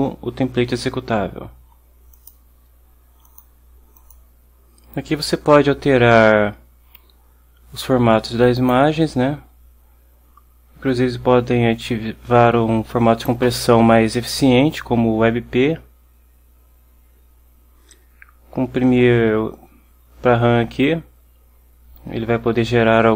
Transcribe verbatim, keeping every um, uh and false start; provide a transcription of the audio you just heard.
o template executável. Aqui você pode alterar os formatos das imagens, né? Inclusive podem ativar um formato de compressão mais eficiente, como o W P. Comprimir para RAM aqui, ele vai poder gerar